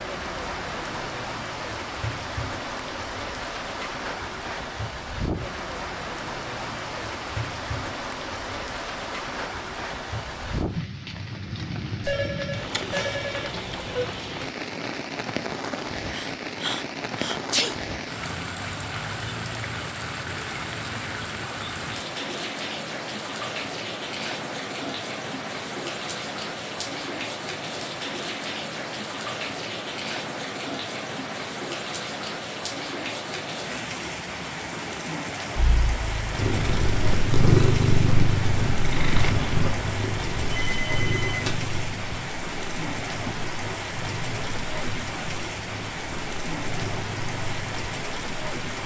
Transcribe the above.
(no speech)